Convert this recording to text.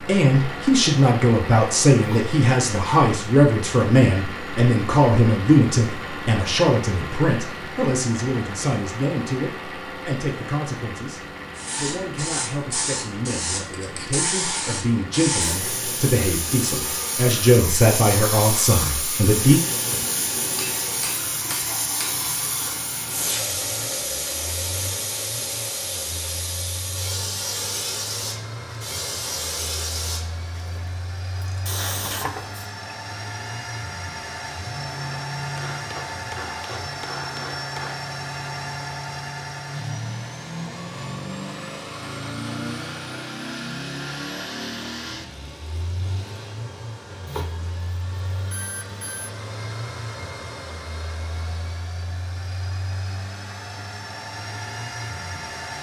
And he should not go about saying that he has the highest reverence for a man and then call him a lunatic and a charlatan in print, unless he's willing to sign his name to it and take the consequences. But one cannot help expecting men who have the reputation of being gentlemen to behave decently. As Jo sat by her aunt's side in the deep